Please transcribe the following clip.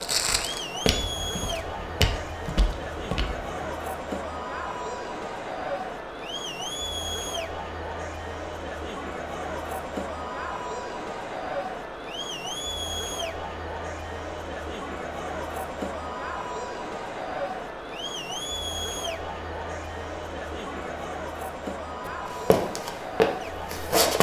(no speech)